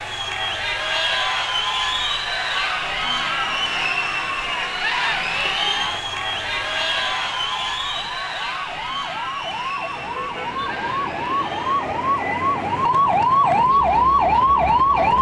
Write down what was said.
(no speech)